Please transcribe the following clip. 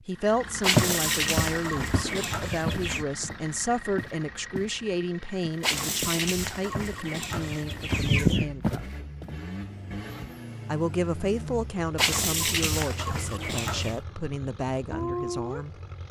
He felt something like a wire loop slipped about his wrist and suffered an excruciating pain as the Chinaman tightened the connecting link of the native handcuff. "I will give a faithful account of the sum to your lordship," said Planchet, putting the bag under his arm.